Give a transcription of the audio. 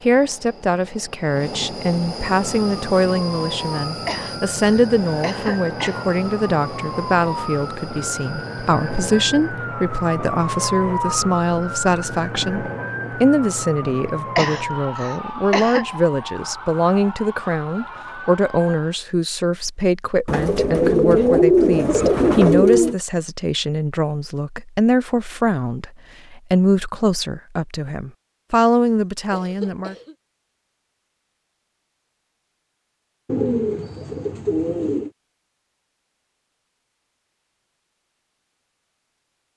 Pierre stepped out of his carriage and, passing the toiling militiamen, ascended the knoll from which, according to the doctor, the battlefield could be seen. "Our position?" replied the officer with a smile of satisfaction. In the vicinity of Bogucharovo were large villages belonging to the crown or to owners whose serfs paid quit rent and could work where they pleased. He noticed this hesitation in Dron's look and therefore frowned and moved closer up to him. Following the battalion that marched